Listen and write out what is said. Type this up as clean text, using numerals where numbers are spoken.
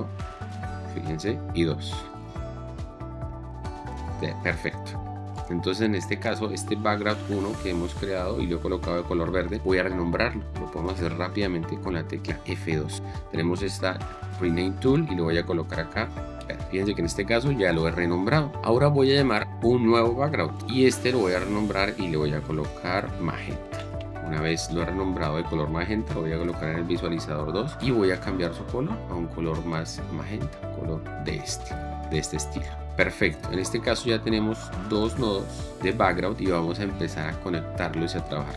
fíjense, y 2. Perfecto. Entonces en este caso, este background 1 que hemos creado y lo he colocado de color verde, voy a renombrarlo. Lo podemos hacer rápidamente con la tecla F2. Tenemos esta Rename Tool y lo voy a colocar acá. Fíjense que en este caso ya lo he renombrado. Ahora voy a llamar un nuevo background y este lo voy a renombrar y le voy a colocar magenta. Una vez lo he renombrado de color magenta, lo voy a colocar en el visualizador 2 y voy a cambiar su color a un color más magenta, color de este estilo. Perfecto, en este caso ya tenemos 2 nodos de background y vamos a empezar a conectarlos y a trabajar